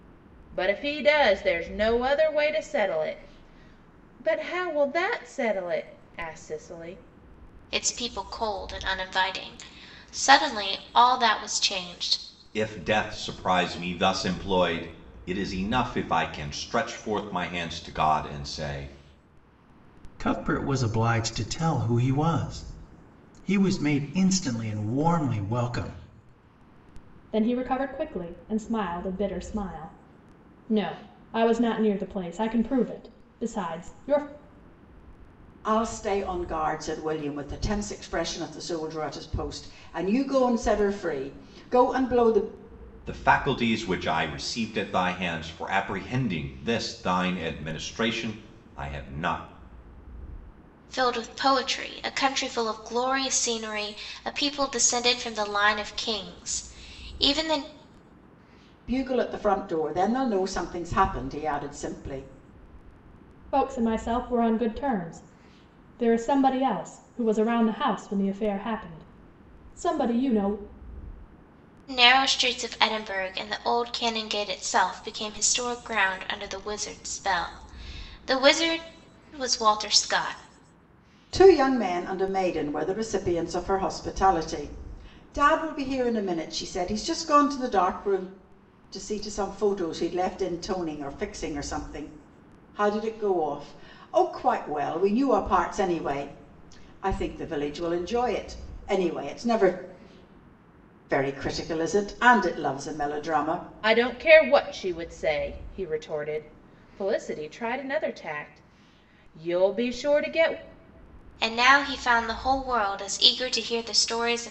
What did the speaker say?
But if he does, there's no other way to settle it." "But how will that settle it?" asked Cicely. "It's people cold and uninviting." Suddenly all that was changed. "If death surprise me thus employed, it is enough if I can stretch forth my hands to God and say—" Cuthbert was obliged to tell who he was. He was made instantly and warmly welcome. Then he recovered quickly and smiled a bitter smile. "No, I was not near the place. I can prove it. Besides, "I'll stay on guard," said William, with the tense expression of the soldier at his post, "and you go and set her free. Go and blow the faculties which I received at thy hands for apprehending this thine administration I have not." Filled with poetry, a country full of glorious scenery, a people descended from the line of kings. Even the "Bugle at the front door, then they'll know something's happened," he added simply. "Folks and myself were on good terms. There is somebody else who was around the house when the affair happened. Somebody you know." Narrow streets of Edinburgh and the old Cannon Gate itself became historic ground under the wizard's spell. The wizard was Walter Scott. 2 young men and a maiden were the recipients of her hospitality. "Dad will be here in a minute," she said. "He's just gone to the dark room to see to some photos he'd left in toning or fixing or something." "How did it go off?" "Oh, quite well. We knew our parts anyway. I think the village will enjoy it. Anyway, it's never very critical, is it? And it loves a melodrama." "I don't care what she would say," he retorted. Felicity tried another tact. "You'll be sure to get—" And now he found the whole world as eager to hear the stories